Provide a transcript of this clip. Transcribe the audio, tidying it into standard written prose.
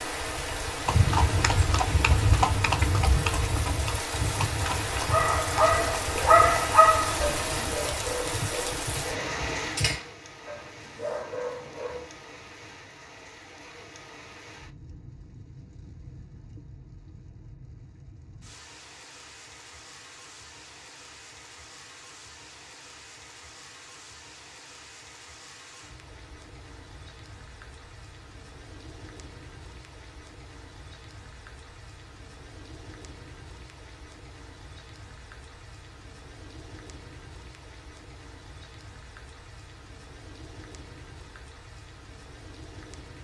(no speech)